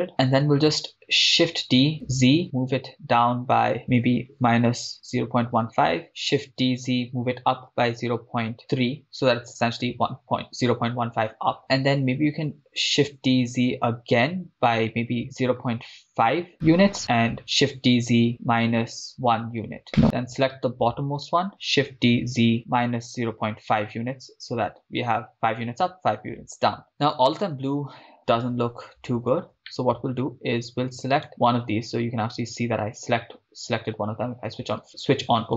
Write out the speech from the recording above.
and then we'll just Shift D, Z, move it down by maybe minus 0.15, Shift D, Z, move it up by 0.3, so that's essentially 0.15 up. And then maybe you can Shift D, Z again by maybe 0.5 units and Shift D, Z minus 1 unit. Then select the bottommost one, Shift D, Z minus 0.5 units, so that we have 5 units up, 5 units down. Now all of them blue doesn't look too good. So what we'll do is we'll select one of these. So you can actually see that I selected one of them. If I switch on